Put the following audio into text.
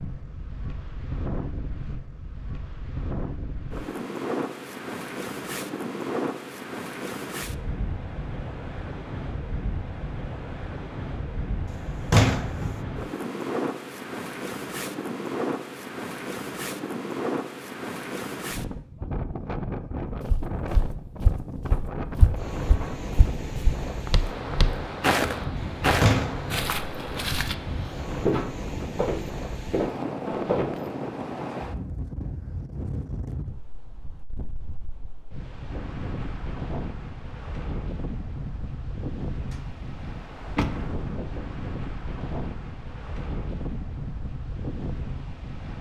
(no speech)